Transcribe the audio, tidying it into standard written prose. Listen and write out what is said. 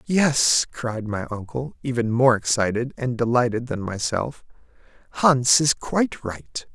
"Yes," cried my uncle, even more excited and delighted than myself. "Hans is quite right.